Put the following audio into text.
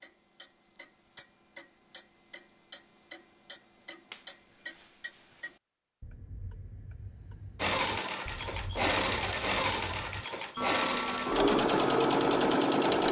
(no speech)